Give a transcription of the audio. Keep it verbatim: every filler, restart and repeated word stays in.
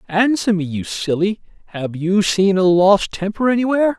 Answer me, you silly. Have you seen a lost temper anywhere?